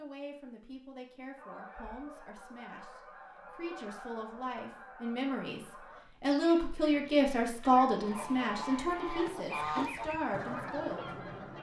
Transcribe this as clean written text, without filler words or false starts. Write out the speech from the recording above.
away from the people they care for, homes are smashed, creatures full of life and memories, and little peculiar gifts are scalded and smashed and torn to pieces and starved and spoiled.